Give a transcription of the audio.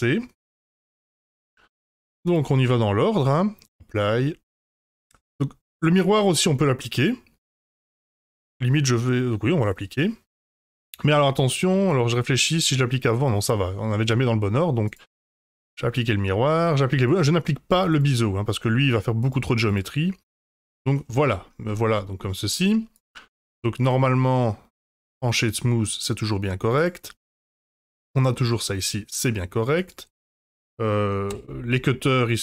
C. Donc on y va dans l'ordre, hein. Apply. Donc, le miroir aussi on peut l'appliquer. Limite je vais... Donc oui on va l'appliquer. Mais alors attention, alors je réfléchis, si je l'applique avant, non ça va, on avait déjà mis dans le bon ordre, donc j'ai appliqué le miroir, j'ai appliqué le... Je n'applique pas le biseau, hein, parce que lui il va faire beaucoup trop de géométrie. Donc voilà, donc comme ceci. Donc normalement, en shade smooth, c'est toujours bien correct. On a toujours ça ici, c'est bien correct. Les cutters